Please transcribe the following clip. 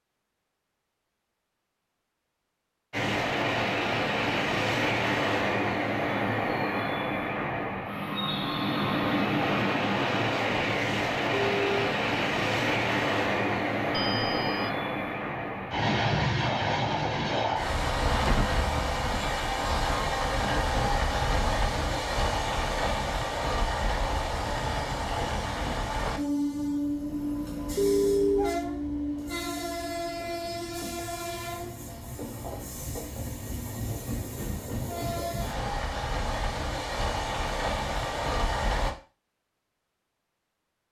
(no speech)